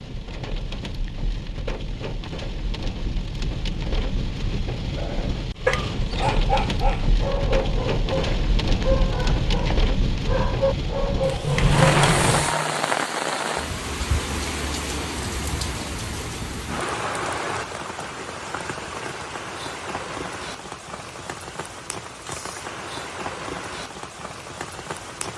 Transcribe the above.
(no speech)